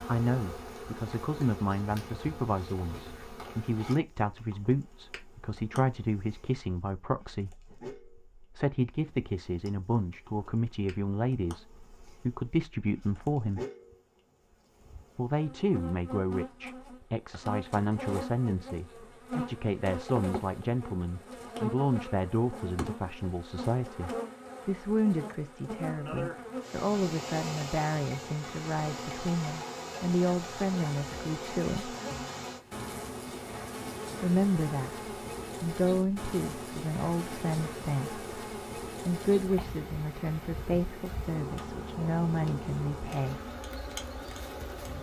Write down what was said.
I know, because a cousin of mine ran for supervisor once, and he was licked out of his boots because he tried to do his kissing by proxy. Said he'd give the kisses in a bunch to a committee of young ladies, who could distribute them for him. For they too may grow rich, exercise financial ascendancy, educate their sons like gentlemen, and launch their daughters into fashionable society. This wounded Christie terribly, for all of a sudden a barrier seemed to rise between them, and the old friendliness grew chilly. Remember that, and go in peace with an old friend's stamp, and good wishes in return for faithful service which no money can repay.